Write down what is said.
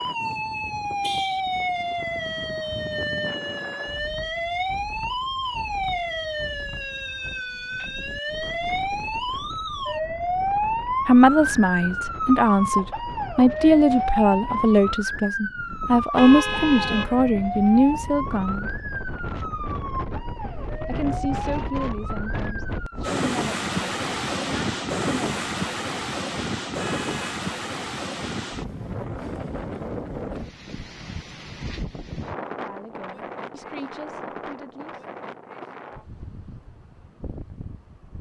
Her mother smiled and answered, "My dear little pearl of a lotus blossom, I have almost finished embroidering your new silk garment." I can see so clearly sometimes. These creatures, did at least.